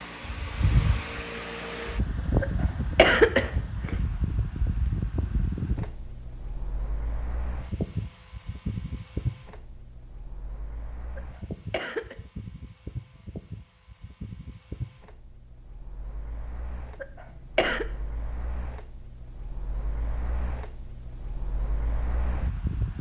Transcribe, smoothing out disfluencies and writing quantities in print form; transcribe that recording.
(no speech)